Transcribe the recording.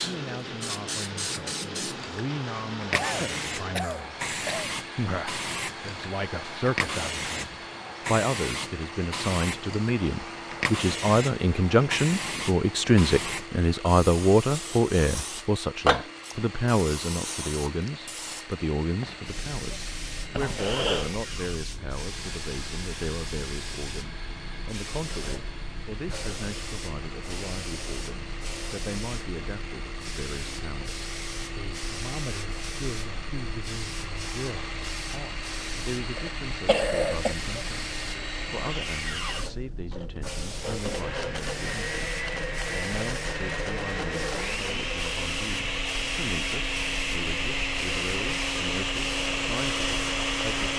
announcement offering prices pre-nominated primarily. It's like a circus advertisement. By others, it has been assigned to the medium, which is either in conjunction or extrinsic, and is either water or air, or such like. For the powers are not for the organs, but the organs for the powers. Wherefore there are not various powers for the reason that there are various organs. On the contrary, for this has nature provided a variety of organs, that they might be adapted to various powers. The thermometer gives a few degrees of zero. There is a difference of above intentions. For other animals perceive these intentions only by sense. While man perceives the ideas on view. Some interest, religious, literary, commercial, scientific,